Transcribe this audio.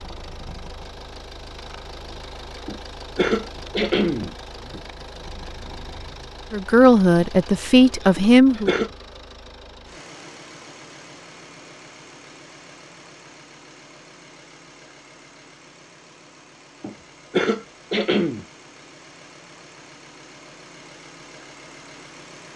Her girlhood at the feet of him who...